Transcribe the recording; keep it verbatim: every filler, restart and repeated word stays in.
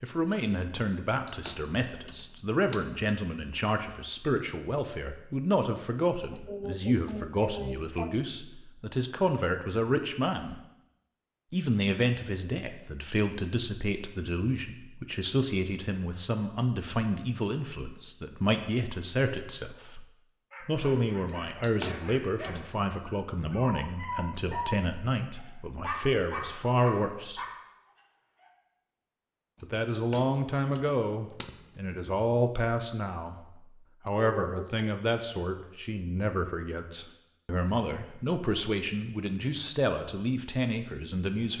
If Romayne had turned Baptist or Methodist, the reverend gentleman in charge of his spiritual welfare would not have forgotten, as you have forgotten, you little goose, that his convert was a rich man. Even the event of his death had failed to dissipate the delusion which associated him with some undefined evil influence that might yet assert itself. Not only were my hours of labour from five o'clock in the morning until ten at night, but my fare was far worse. But that is a long time ago, and it is all past now. However, a thing of that sort she never forgets. To her mother, no persuasion would induce Stella to leave Ten Acres and amuse